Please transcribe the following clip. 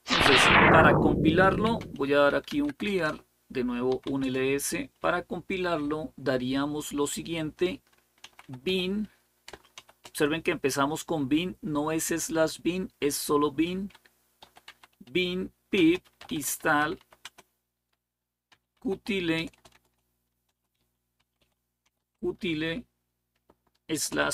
Entonces, para compilarlo, voy a dar aquí un clear, de nuevo un ls. Para compilarlo, daríamos lo siguiente: bin. Observen que empezamos con bin, no es /bin, es solo bin. Bin pip install utile /